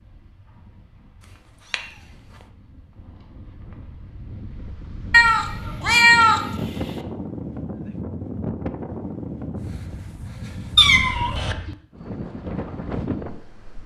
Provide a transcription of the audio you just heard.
(no speech)